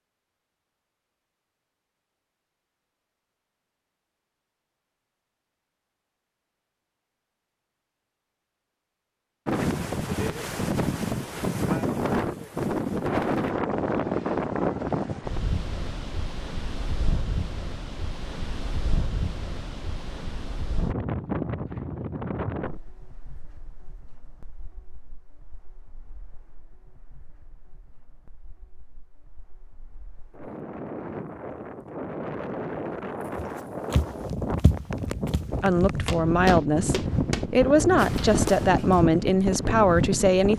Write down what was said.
Unlooked for mildness, it was not just at that moment in his power to say anything